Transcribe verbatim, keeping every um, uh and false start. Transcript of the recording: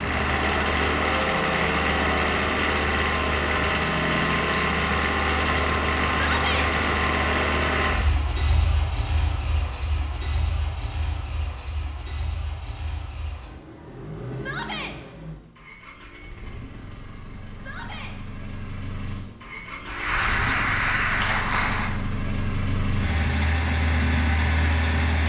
(no speech)